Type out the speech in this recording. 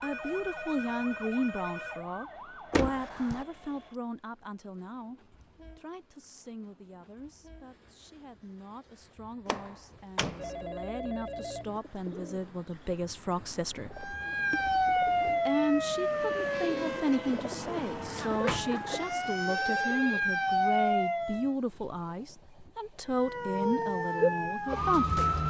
A beautiful young green-brown frog, who had never felt grown up until now, tried to sing with the others, but she had not a strong voice and was glad enough to stop and visit with the biggest frog sister. And she couldn't think of anything to say, so she just looked at him with her great, beautiful eyes and toed in a little more with her front foot.